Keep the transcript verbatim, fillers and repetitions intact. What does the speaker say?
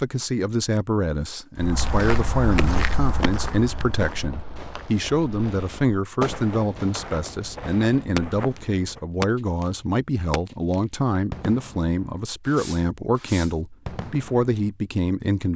efficacy of this apparatus and inspire the fireman with confidence in its protection. He showed them that a finger first enveloped in asbestos and then in a double case of wire gauze might be held a long time in the flame of a spirit lamp or candle before the heat became inconvenient.